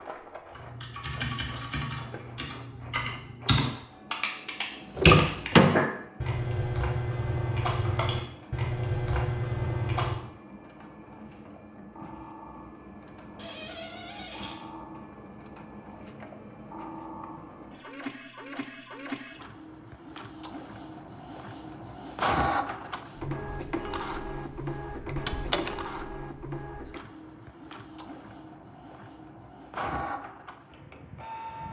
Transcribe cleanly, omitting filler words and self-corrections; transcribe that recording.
(no speech)